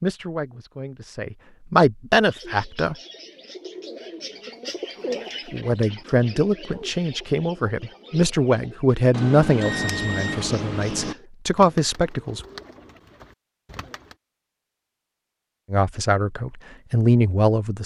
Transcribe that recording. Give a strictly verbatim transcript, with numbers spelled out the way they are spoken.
Mister Wegg was going to say, "My benefactor," when a grandiloquent change came over him. Mister Wegg, who had had nothing else in his mind for several nights, took off his spectacles, off his outer coat, and leaning well over the